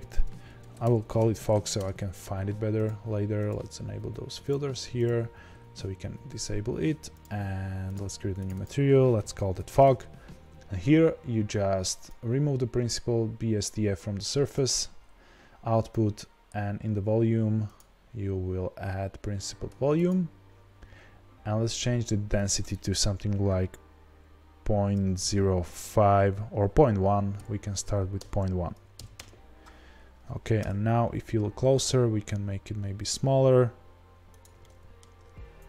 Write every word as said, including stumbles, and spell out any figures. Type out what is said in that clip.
I will call it fog so I can find it better later. Let's enable those filters here so we can disable it, and let's create a new material. Let's call it fog. And here you just remove the principal B S D F from the surface output, and in the volume you will add principal volume, and let's change the density to something like zero point zero five or zero point one. We can start with zero point one. Okay, and now if you look closer, we can make it maybe smaller.